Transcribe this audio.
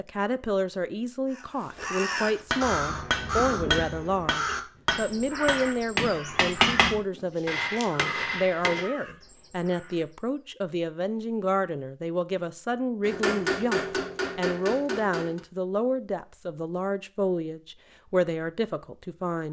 Caterpillars are easily caught when quite small or when rather large, but midway in their growth, when 3/4 of an inch long, they are wary, and at the approach of the avenging gardener they will give a sudden wriggling jump and roll down into the lower depths of the large foliage, where they are difficult to find.